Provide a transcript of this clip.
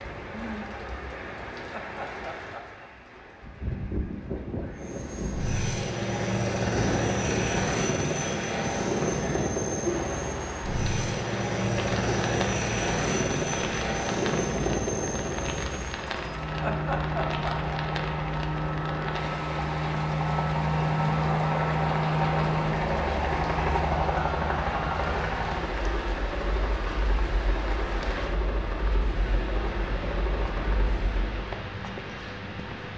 (no speech)